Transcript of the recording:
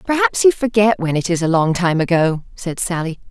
"Perhaps you forget when it is a long time ago," said Sally.